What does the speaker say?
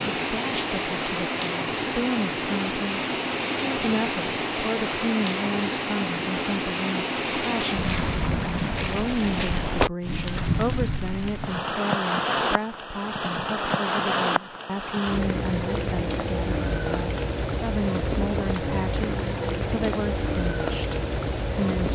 He dashed at her to the floor, staring upon her, and with an effort tore the clinging hands from her and sent the lamp crashing into the fire, rolling against the brazier, oversetting it and clattering brass pots and cups over the wood. The last remaining embers that had scattered on the wall, gathering in smouldering patches till they were extinguished, and then